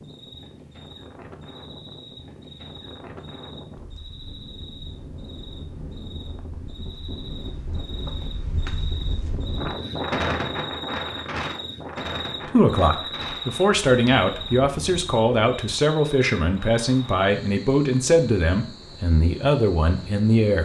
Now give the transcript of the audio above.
o'clock. Before starting out, the officers called out to several fishermen passing by in a boat and said to them, "And the other one in the air."